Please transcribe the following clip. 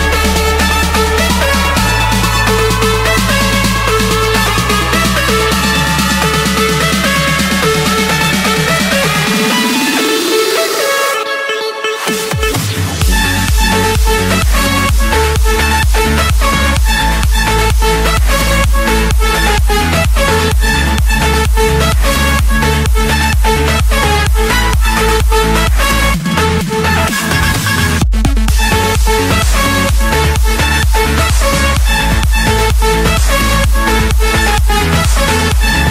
(no speech)